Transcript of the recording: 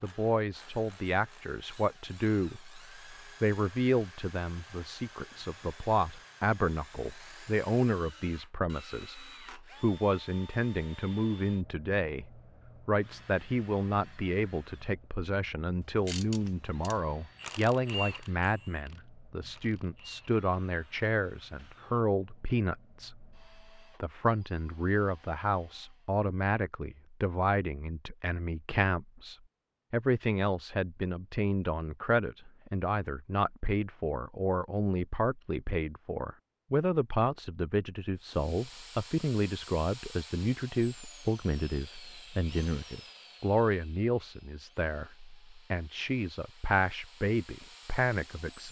The boys told the actors what to do. They revealed to them the secrets of the plot. Abernuckle, the owner of these premises, who was intending to move in today, writes that he will not be able to take possession until noon tomorrow. Yelling like madmen, the students stood on their chairs and hurled peanuts. The front and rear of the house automatically dividing into enemy camps. Everything else had been obtained on credit and either not paid for or only partly paid for. Whether the parts of the vegetative soul are fittingly described as the nutritive, augmentative, and generative. Gloria Nielsen is there, and she's a pash baby. Panic of excitement.